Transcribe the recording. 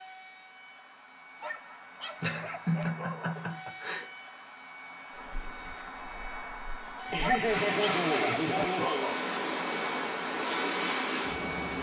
(no speech)